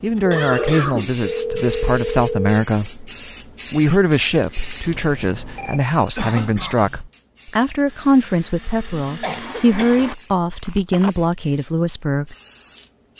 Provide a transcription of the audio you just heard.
Even during our occasional visits to this part of South America, we heard of a ship, 2 churches, and a house having been struck. After a conference with Pepperell, he hurried off to begin the blockade of Louisburg.